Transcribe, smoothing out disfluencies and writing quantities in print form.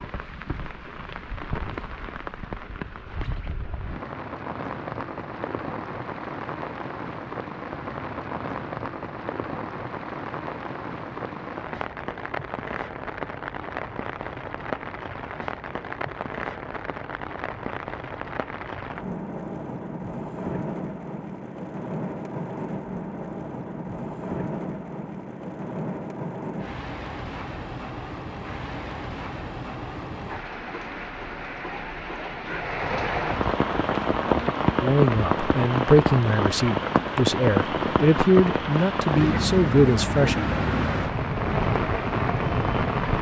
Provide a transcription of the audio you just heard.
Blowing up and breaking my receiver, this air, it appeared not to be so good as fresh air.